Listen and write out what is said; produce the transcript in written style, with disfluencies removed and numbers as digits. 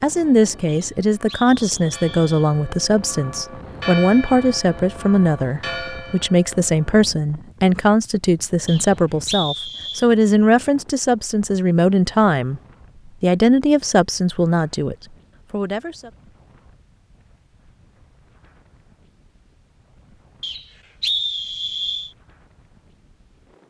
As in this case, it is the consciousness that goes along with the substance, when one part is separate from another, which makes the same person, and constitutes this inseparable self, so it is in reference to substances remote in time. The identity of substance will not do it, for whatever